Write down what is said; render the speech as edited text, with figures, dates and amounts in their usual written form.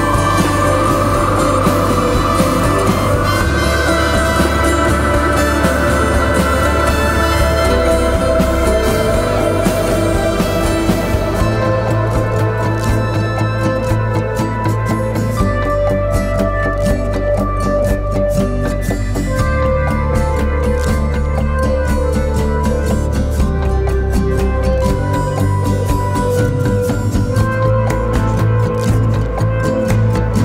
(no speech)